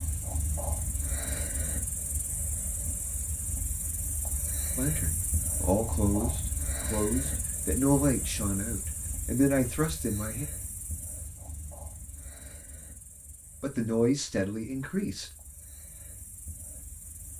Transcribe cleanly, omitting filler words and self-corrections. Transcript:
Lantern. All closed, that no light shone out. And then I thrust in my hand. But the noise steadily increased.